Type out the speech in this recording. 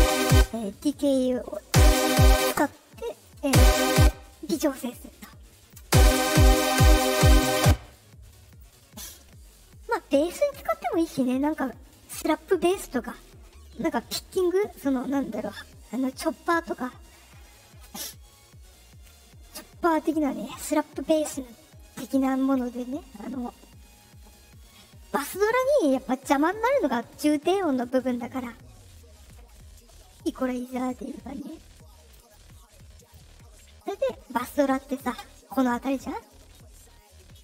TKU を使って、微調整すると。まあ、ベースに使ってもいいしね、なんか、スラップベースとか、なんかピッキング、なんだろう、チョッパーとか、チョッパー的なね、スラップベース的なものでね、バスドラにやっぱ邪魔になるのが重低音の部分だから、イコライザーでいうかね。それで、バスドラってさ、この辺りじゃん？